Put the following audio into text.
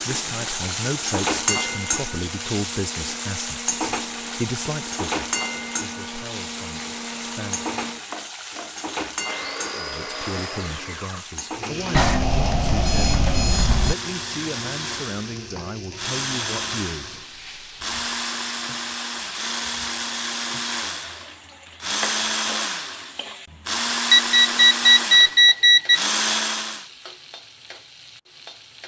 This type has no traits which can properly be called business asset. He dislikes business, is withheld from it, and purely commercial branches. A wise man who said, "Let me see a man's surroundings and I will tell you what he is."